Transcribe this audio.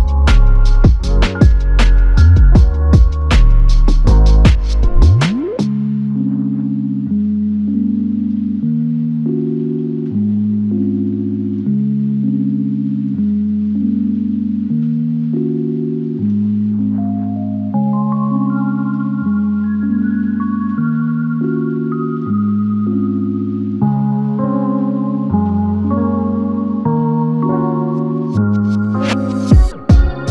(no speech)